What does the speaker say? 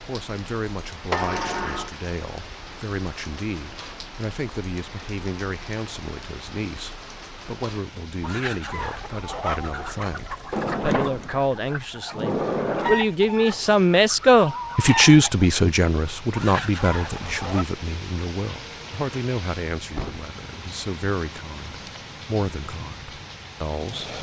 Of course, I'm very much obliged to Mr. Dale, very much indeed, and I think that he is behaving very handsomely to his niece. But whether it will do me any good, that is quite another thing. The peddler called anxiously. Will you give me some mescal? If you choose to be so generous, would it not be better that you should leave it me in your will? I hardly know how to answer your letter. It is so very kind, more than kind. Dolls.